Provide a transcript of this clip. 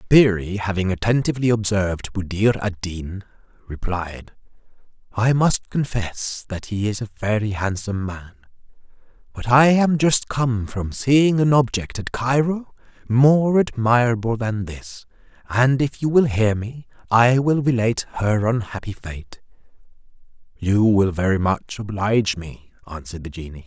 Beery, having attentively observed Buddir ad-Deen, replied, "I must confess that he is a very handsome man, but I am just come from seeing an object at Cairo more admirable than this, and if you will hear me, I will relate her unhappy fate." "You will very much oblige me," answered the genie.